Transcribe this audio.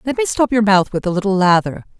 Let me stop your mouth with a little lather.